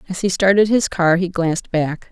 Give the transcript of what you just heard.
As he started his car, he glanced back.